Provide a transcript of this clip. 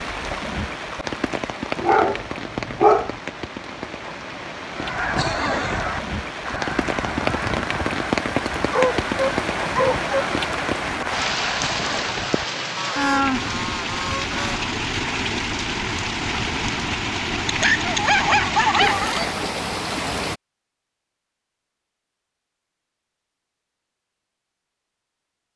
(no speech)